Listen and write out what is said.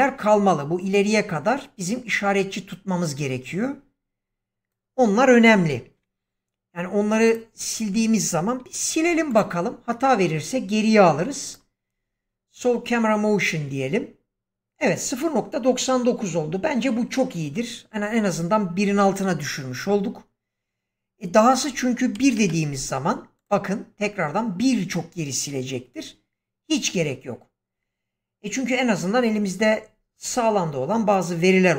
kalmalı. Bu ileriye kadar bizim işaretçi tutmamız gerekiyor. Onlar önemli. Yani onları sildiğimiz zaman bir silelim bakalım. Hata verirse geriye alırız. Solve Camera Motion diyelim. Evet, 0.99 oldu. Bence bu çok iyidir. Yani en azından 1'in altına düşürmüş olduk. Dahası çünkü 1 dediğimiz zaman bakın tekrardan birçok yeri silecektir. Hiç gerek yok. Çünkü en azından elimizde sağlamda olan bazı veriler